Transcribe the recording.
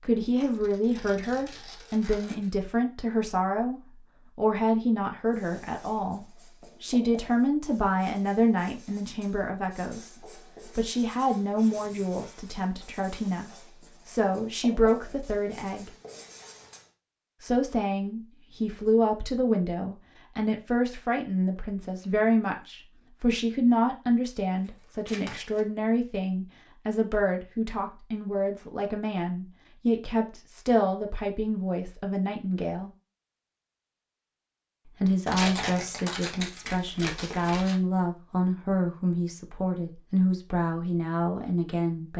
Could he have really heard her and been indifferent to her sorrow, or had he not heard her at all? She determined to buy another night in the Chamber of Echoes, but she had no more jewels to tempt Troutina, so she broke the third egg. So saying, he flew up to the window, and at first frightened the princess very much, for she could not understand such an extraordinary thing as a bird who talked in words like a man, yet kept still the piping voice of a nightingale. And his eyes rested with an expression of devouring love on her whom he supported, and whose brow he now and again